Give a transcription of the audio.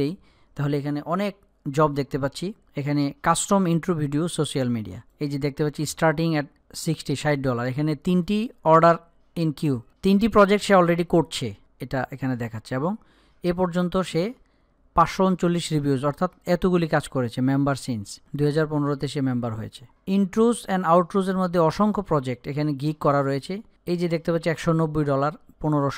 তাহলে এখানে অনেক জব দেখতে পাচ্ছি। এখানে custom intro video social media, এই যে দেখতে পাচ্ছি স্টার্টিং অ্যাট $60 এখানে 3টি অর্ডার ইন কিউ, 3টি প্রজেক্ট সে অলরেডি করছে, এটা এখানে দেখাচ্ছে। এবং এ পর্যন্ত সে 539 রিভিউজ অর্থাৎ এতগুলি কাজ করেছে। মেম্বার সিন্স 2015-তে সে মেম্বার হয়েছে। ইন্ট্রোস অ্যান্ড আউটরোজের মধ্যে অসংখ্য প্রজেক্ট এখানে গিগ করা রয়েছে। এই যে দেখতে পাচ্ছি $190, 15